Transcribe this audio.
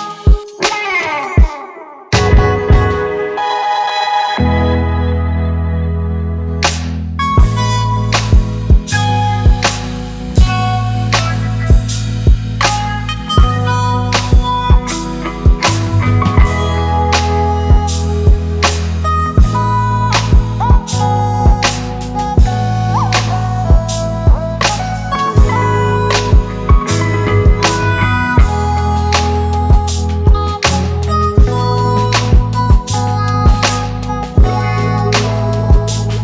(no speech)